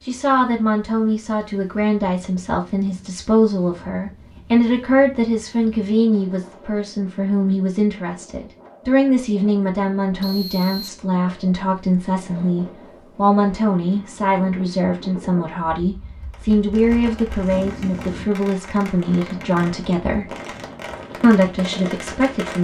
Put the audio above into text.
She saw that Montoni sought to aggrandize himself in his disposal of her, and it occurred that his friend Cavigni was the person for whom he was interested. During this evening Madame Montoni danced, laughed, and talked incessantly, while Montoni, silent, reserved, and somewhat haughty, seemed weary of the parade and of the frivolous company it had drawn together. Conduct I should have expected from